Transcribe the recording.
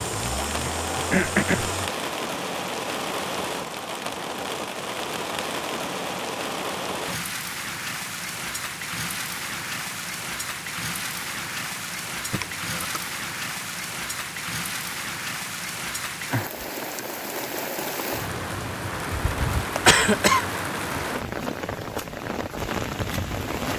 (no speech)